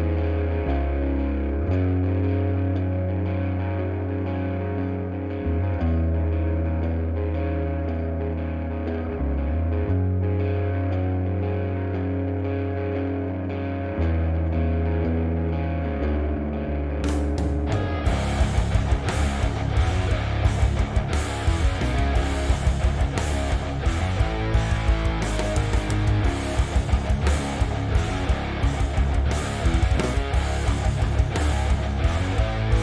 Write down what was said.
(no speech)